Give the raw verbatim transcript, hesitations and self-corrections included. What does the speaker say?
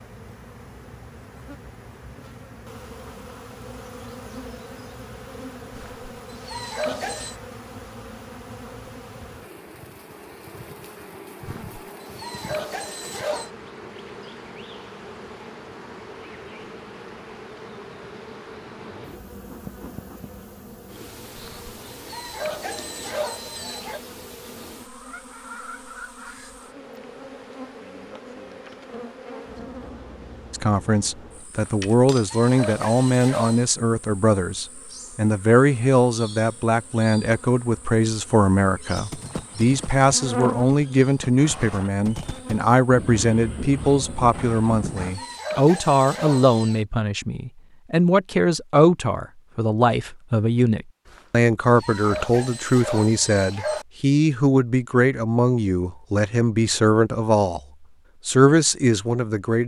Conference that the world is learning that all men on this earth are brothers, and the very hills of that black land echoed with praises for America. These passes were only given to newspapermen, and I represented People's Popular Monthly. O T A R alone may punish me, and what cares O T A R for the life of a eunuch? Land Carpenter told the truth when he said, "He who would be great among you, let him be servant of all." Service is one of the great